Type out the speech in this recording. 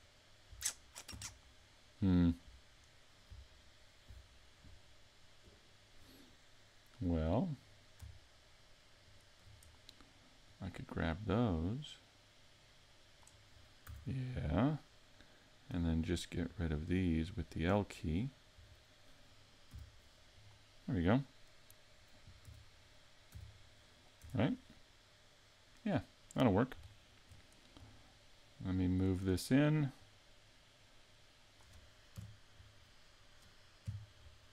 Well, I could grab those. Yeah. And then just get rid of these with the L key. There we go. Right? Yeah, that'll work. Let me move this in.